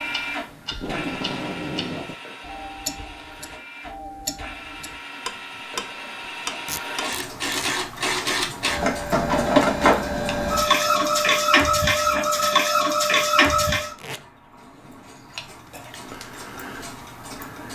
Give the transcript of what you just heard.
(no speech)